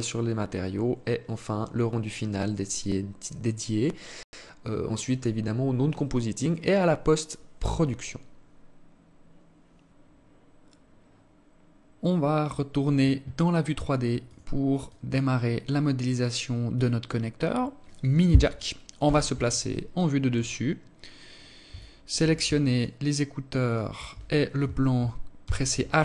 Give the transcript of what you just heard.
sur les matériaux et enfin le rendu final dédié. Ensuite évidemment au non-compositing et à la post-production. On va retourner dans la vue 3D pour démarrer la modélisation de notre connecteur mini jack. On va se placer en vue de dessus, sélectionner les écouteurs et le plan, presser